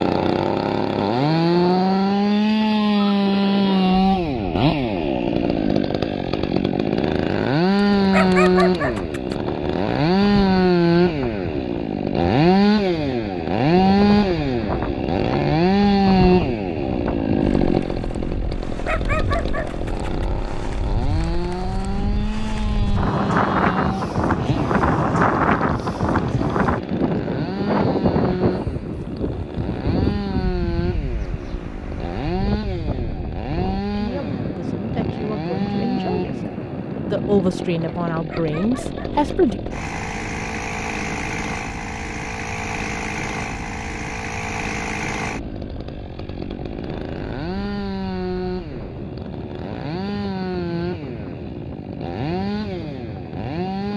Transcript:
The overstrain upon our brains has produced.